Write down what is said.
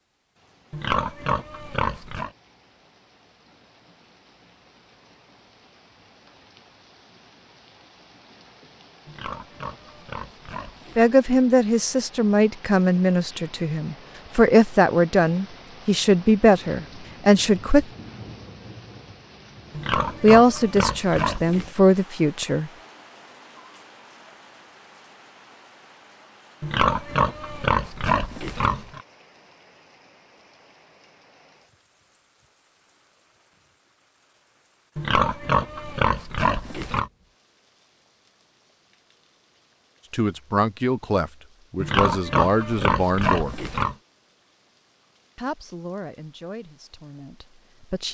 Beg of him that his sister might come and minister to him, for if that were done, he should be better, and should quit. We also discharge them for the future. To its bronchial cleft, which was as large as a barn door. Perhaps Laura enjoyed his torment, but she